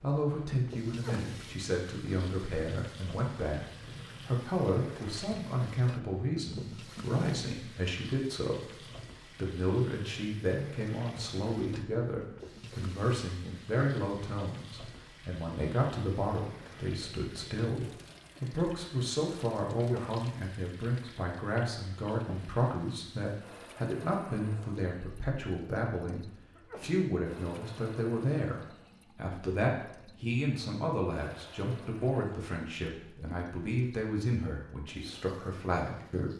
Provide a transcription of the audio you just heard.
"I'll overtake you in a minute," she said to the younger pair, and went back, her color, for some unaccountable reason, rising as she did so. The miller and she then came on slowly together, conversing in very low tones, and when they got to the bottom, they stood still. The brooks were so far overhung at their brinks by grass and garden produce that, had it not been for their perpetual babbling, few would have noticed that they were there. After that, he and some other lads jumped aboard the French ship, and I believe they was in her when she struck her flag.